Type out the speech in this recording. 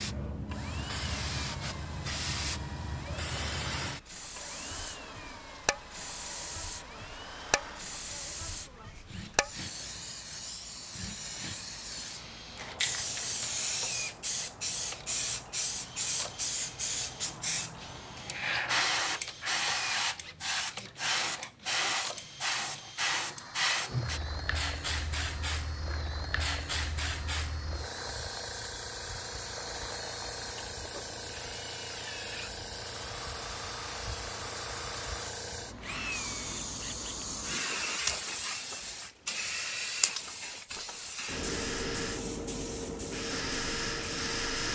(no speech)